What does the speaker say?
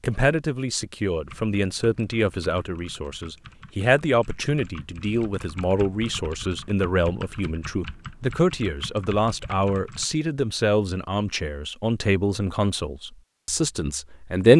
Competitively secured from the uncertainty of his outer resources, he had the opportunity to deal with his moral resources in the realm of human truth. The courtiers of the last hour seated themselves in armchairs, on tables and consoles, assistants, and then